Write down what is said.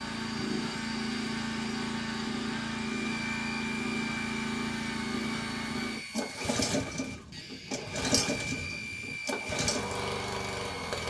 (no speech)